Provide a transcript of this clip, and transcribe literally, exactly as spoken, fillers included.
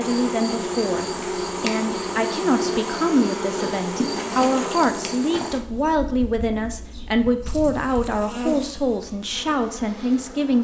than before, and I cannot speak calmly of this event. Our hearts leaped up wildly within us, and we poured out our whole souls in shouts and thanksgiving